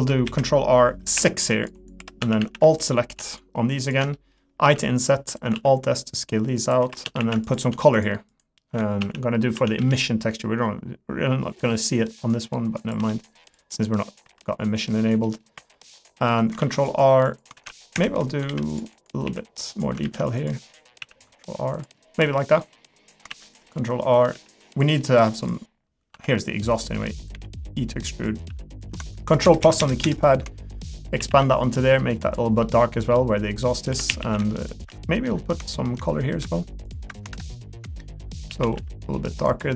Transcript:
do Control R6 here, and then Alt select on these again, I to inset, and Alt S to scale these out, and then put some color here. I'm going to do for the emission texture. We're not going to see it on this one, but never mind, since we're not got emission enabled. And Control R, maybe I'll do a little bit more detail here. Control R, maybe like that. Control R, we need to have some, here's the exhaust anyway, E to extrude. Control plus on the keypad, expand that onto there, make that a little bit dark as well where the exhaust is, and maybe we'll put some color here as well. So a little bit darker